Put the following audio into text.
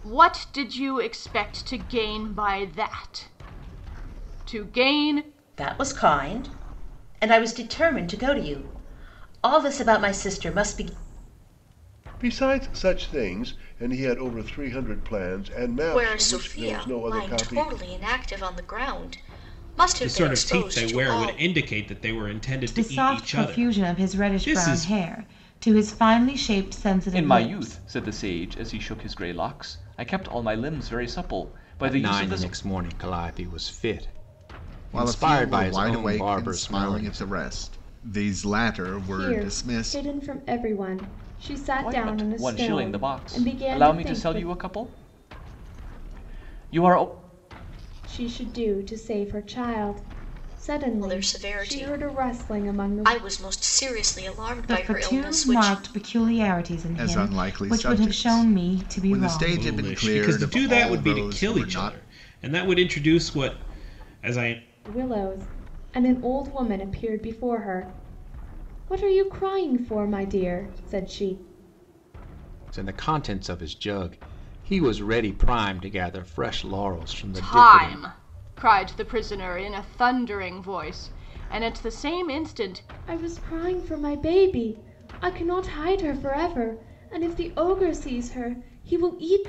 What did you expect to gain by that? To gain... That was kind, and I was determined to go to you. All this about my sister must be... Besides such things, and he had over 300 plans and maps, whereas Sophia, lying totally inactive on the ground, must have been exposed to all. The sort of teeth they wear would indicate that they were intended to eat each other. The soft profusion of his reddish-brown hair, to his finely shaped, sensitive lips. In my youth, said the sage, as he shook his grey locks, I kept all my limbs very supple. By the use of this... the next morning, Calliope was fit. While inspired by his own barber smiling at the rest, these latter were dismissed. Hidden from everyone, she sat down on a stone 1 shilling the box. And began Allow me to sell you a couple? You are... she should do to save her child. Suddenly, she heard a rustling among the... I was most seriously alarmed by her illness, which... marked peculiarities in him, which would have shown me to be wrong. The stage had been cleared, because to do that would be to kill each other. And that would introduce what, as I... willows, and an old woman appeared before her. "What are you crying for, my dear?" said she. In the contents of his jug, he was ready primed to gather fresh laurels from the Time! cried the prisoner in a thundering voice, and at the same instant, "I was crying for my baby. I cannot hide her forever, and if the ogre sees her, he will eat..."